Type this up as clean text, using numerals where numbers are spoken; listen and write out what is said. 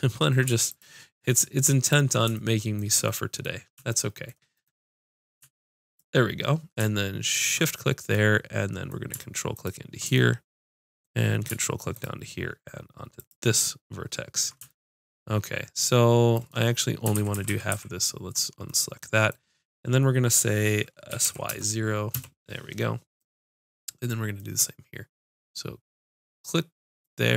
The blender just, it's intent on making me suffer today. That's okay. There we go. And then shift click there. And then we're going to control click into here and control click down to here and onto this vertex. Okay. So I actually only want to do half of this. So let's unselect that. And then we're going to say SY0. There we go. And then we're going to do the same here. So click there.